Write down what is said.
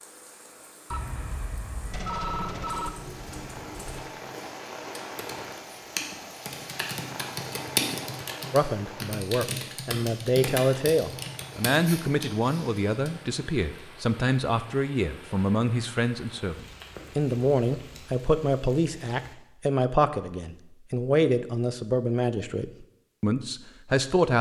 roughened by work, and they tell a tale. A man who committed one or the other disappeared, sometimes after a year, from among his friends and servants. In the morning, I put my police act in my pocket again and waited on the suburban magistrate. Has thought out